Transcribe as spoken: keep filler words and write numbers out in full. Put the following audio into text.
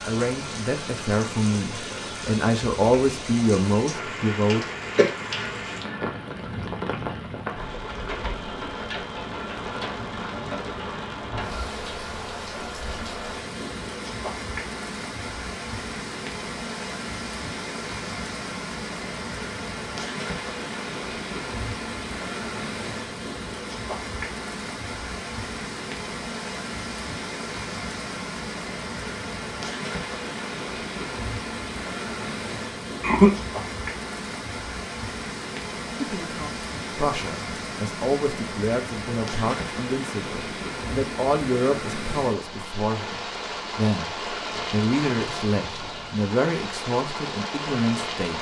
Arrange that affair for me, and I shall always be your most devoted. Prussia has always declared that Bonaparte is invincible, and that all Europe is powerless before him. Then, the reader is left in a very exhausted and ignorant state.